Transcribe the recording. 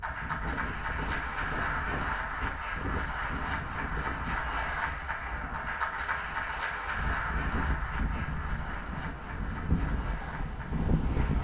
(no speech)